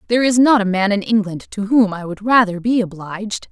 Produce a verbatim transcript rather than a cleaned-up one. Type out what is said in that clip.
There is not a man in England to whom I would rather be obliged.